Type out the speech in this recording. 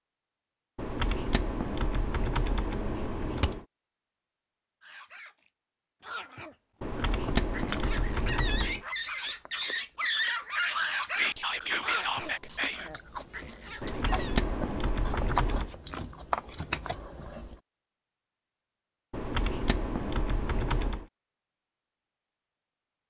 (no speech)